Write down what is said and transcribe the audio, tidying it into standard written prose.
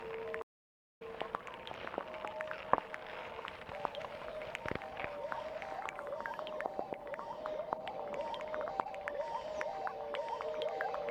(no speech)